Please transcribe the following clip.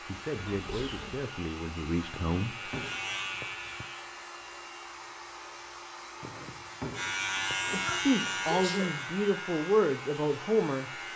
He said he had waited carefully when he reached home. It speaks all these beautiful words about Homer